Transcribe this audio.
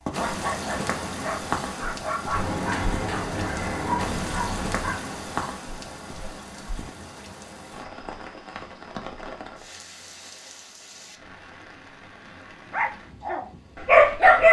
(no speech)